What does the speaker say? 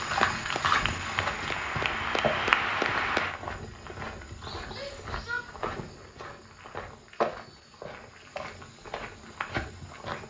(no speech)